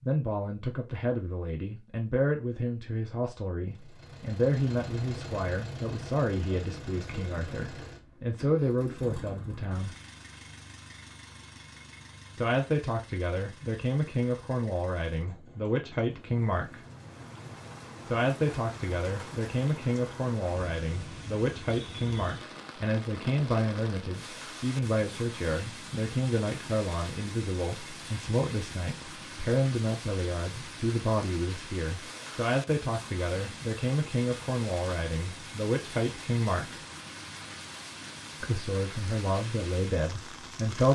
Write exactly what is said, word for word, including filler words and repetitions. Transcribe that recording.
Then Balin took up the head of the lady, and bare it with him to his hostelry, and there he met with his squire, that was sorry he had displeased King Arthur. And so they rode forth out of the town. So as they talked together, there came a king of Cornwall riding, the which hight King Mark. So as they talked together, there came a king of Cornwall riding, the which hight King Mark. And as they came by an hermitage, even by a churchyard, there came the knight Carlon invisible, and smote this knight, Perin de Montbeliard, through the body with a spear. So as they talked together, there came a king of Cornwall riding, the which hight King Mark. The sword from her love that lay dead, and fell